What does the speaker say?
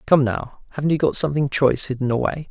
Come now, haven't you got something choice hidden away?